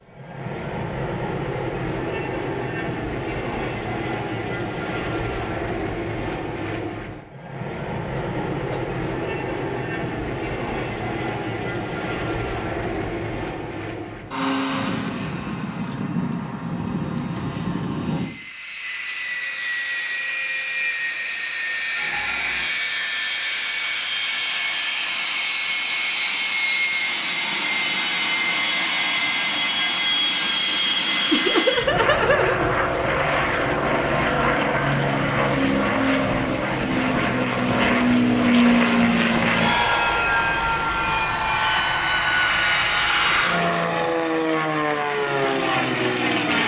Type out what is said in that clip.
(no speech)